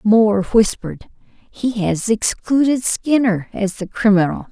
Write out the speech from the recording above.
Moore whispered, "He has excluded Skinner as the criminal."